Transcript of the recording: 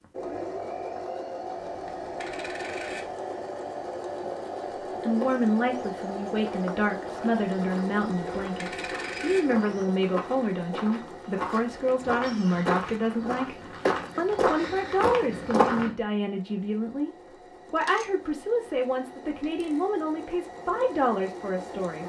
And warm and lifeless when we wake in the dark, smothered under a mountain of blankets. You remember little Mabel Kohler, don't you? The chorus girl's daughter whom our doctor doesn't like? On the $25, continued Diana jubilantly. Why, I heard Priscilla say once that the Canadian woman only pays $5 for a story.